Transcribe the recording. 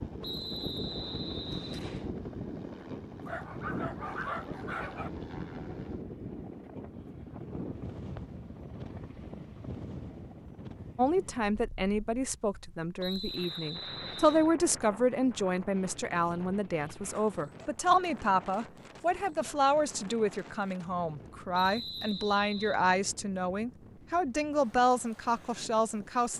Only time that anybody spoke to them during the evening, till they were discovered and joined by Mr. Allen when the dance was over. But tell me, Papa, what have the flowers to do with your coming home? Cry and blind your eyes to knowing? How dingle bells and cockle shells and cowslip